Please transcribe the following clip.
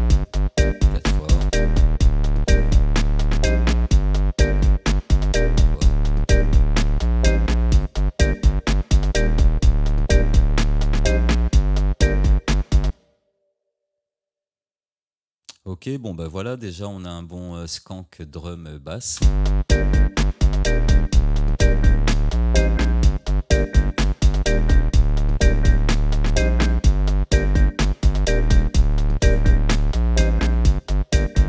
Ok, bon bah voilà, déjà on a un bon skank drum basse.